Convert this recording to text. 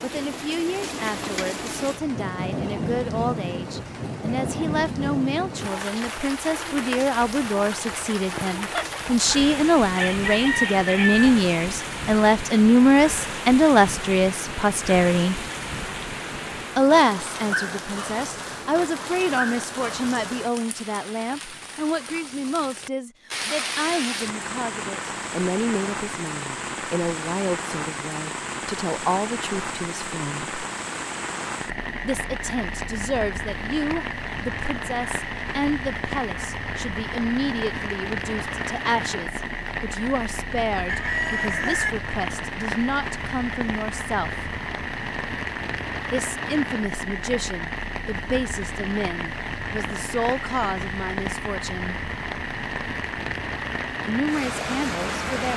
Within a few years afterward, the Sultan died in a good old age, and as he left no male children, the Princess Buddir al-Buddoor succeeded him, and she and Aladdin reigned together many years and left a numerous and illustrious posterity. "Alas," answered the princess, "I was afraid our misfortune might be owing to that lamp, and what grieves me most is that I have been the cause of it." And then he made up his mind, in a wild sort of way, to tell all the truth to his friend. "This attempt deserves that you, the princess, and the palace should be immediately reduced to ashes. But you are spared, because this request does not come from yourself. This infamous magician, the basest of men, was the sole cause of my misfortune." Numerous candles were there.